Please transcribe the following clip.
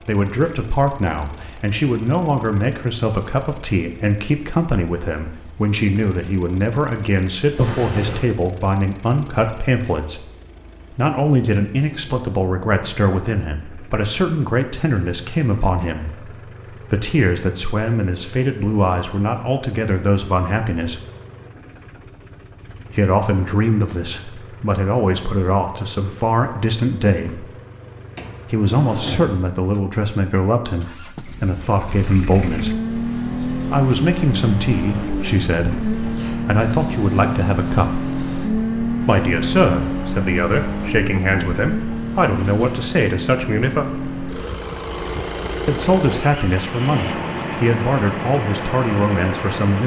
They would drift apart now, and she would no longer make herself a cup of tea and keep company with him when she knew that he would never again sit before his table binding uncut pamphlets. Not only did an inexplicable regret stir within him, but a certain great tenderness came upon him. The tears that swam in his faded blue eyes were not altogether those of unhappiness. He had often dreamed of this, but had always put it off to some far distant day. He was almost certain that the little dressmaker loved him, and the thought gave him boldness. "I was making some tea," she said, "and I thought you would like to have a cup." "My dear sir," said the other, shaking hands with him, "I don't know what to say to such munifi—" He had sold his happiness for money. He had bartered all his tardy romance for some